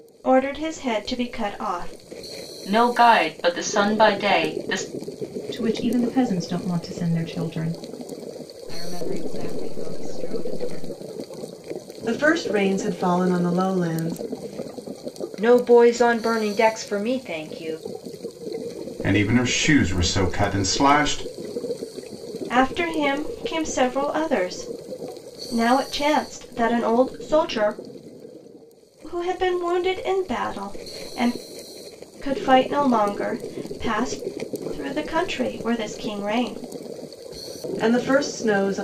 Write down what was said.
ordered his head to be cut off. No guide but the sun by day, to which even the peasants don't want to send their children. I remember exactly how he strode into it. The first rains had fallen on the lowlands. No boys on burning decks for me, thank you. And even her shoes were so cut and slashed. After him came several others. Now it chanced that an old soldier, who had been wounded in battle and could fight no longer, passed through the country where this king reigned. And the first snows